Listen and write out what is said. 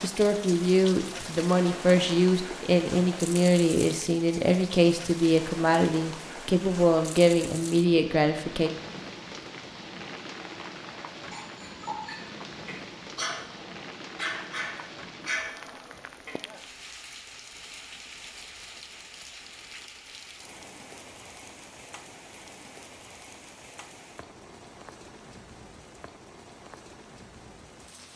Historically viewed, the money first used in any community is seen in every case to be a commodity capable of giving immediate gratification.